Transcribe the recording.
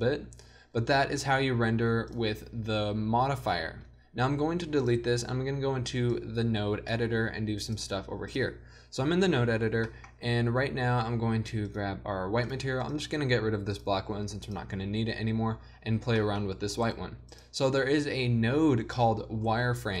bit, but that is how you render with the modifier. Now I'm going to delete this. I'm going to go into the node editor and do some stuff over here. So I'm in the node editor, and right now I'm going to grab our white material. I'm just going to get rid of this black one since we're not going to need it anymore and play around with this white one. So there is a node called wireframe.